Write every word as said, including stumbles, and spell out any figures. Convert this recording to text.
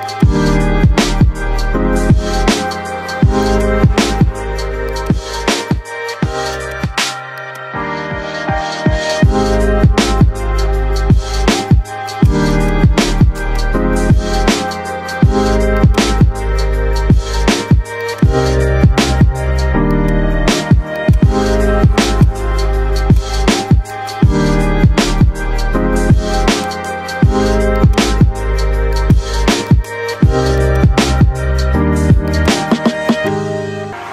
(no speech)